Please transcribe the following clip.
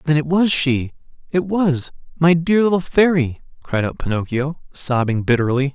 Then it was she! It was! My dear little fairy!" cried out Pinocchio, sobbing bitterly.